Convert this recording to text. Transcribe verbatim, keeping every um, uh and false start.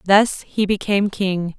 Thus he became king.